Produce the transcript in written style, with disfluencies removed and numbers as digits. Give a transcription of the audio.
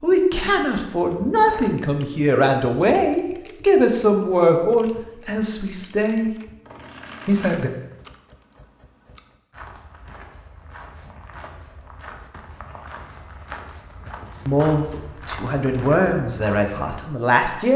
We cannot for nothing come here and away. Give us some work, or else we stay. He sat down. More 200 worms that I caught last year.